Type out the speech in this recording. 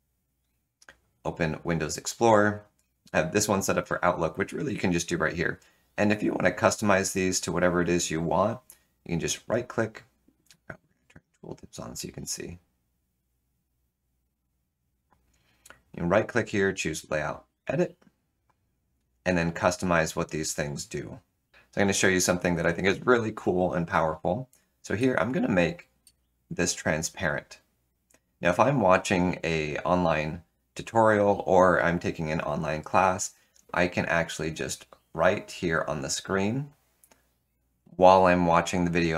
Open Windows Explorer. I have this one set up for Outlook, which really you can just do right here. And if you want to customize these to whatever it is you want, you can just right click. Turn tooltips on so you can see. You can right click here, choose Layout, Edit, and then customize what these things do. So I'm going to show you something that I think is really cool and powerful. So here I'm going to make this transparent. Now if I'm watching an online tutorial or I'm taking an online class, I can actually just write here on the screen while I'm watching the video